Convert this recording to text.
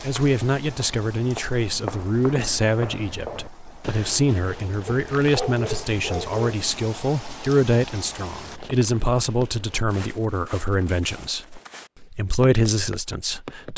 as we have not yet discovered any trace of the rude, savage Egypt, but have seen her in her very earliest manifestations already skillful, erudite, and strong, it is impossible to determine the order of her inventions. Employed his assistants